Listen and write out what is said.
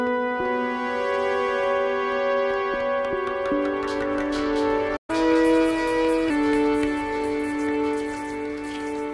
(no speech)